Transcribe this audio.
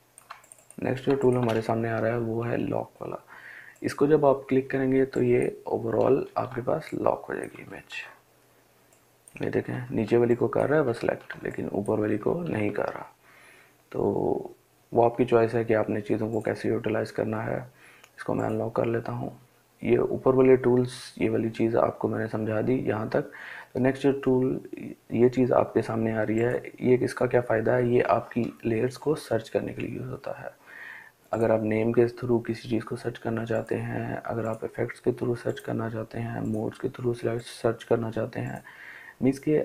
Next जो tool हमारे सामने आ रहा है वो है लॉक वाला। इसको जब आप क्लिक करेंगे तो ये ओवरऑल आपके पास लॉक हो जाएगी इमेज। ये देखें नीचे वाली को कर रहा है बस सेलेक्ट, लेकिन ऊपर वाली को नहीं कर रहा। तो वो आपकी चॉइस है कि आपने चीज़ों को कैसे यूटिलाइज़ करना है। इसको मैं अनलॉक कर लेता हूँ। ये ऊपर वाले टूल्स, ये वाली चीज़ आपको मैंने समझा दी यहाँ तक। तो नेक्स्ट जो टूल ये चीज़ आपके सामने आ रही है, ये इसका क्या फ़ायदा है, ये आपकी लेयर्स को सर्च करने के लिए यूज़ होता है। अगर आप नेम के थ्रू किसी चीज़ को सर्च करना चाहते हैं, अगर आप इफ़ेक्ट्स के थ्रू सर्च करना चाहते हैं, मोड्स के थ्रू सर्च करना चाहते हैं, मीन्स के